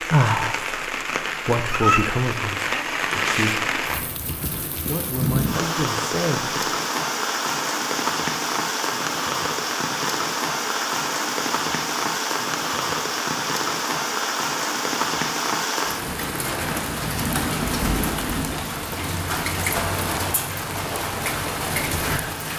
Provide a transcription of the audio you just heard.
What will become of us? What will my husband say?